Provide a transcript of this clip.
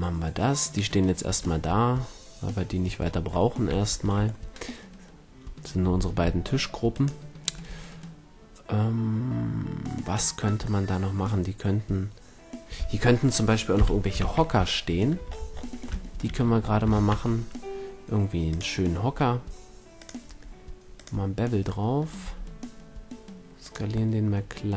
Machen wir das. Die stehen jetzt erstmal da, weil wir die nicht weiter brauchen erstmal. Das sind nur unsere beiden Tischgruppen. Was könnte man da noch machen? Die könnten zum Beispiel auch noch irgendwelche Hocker stehen. Die können wir gerade mal machen. Irgendwie einen schönen Hocker. Mal ein Bevel drauf. Skalieren den mal klein.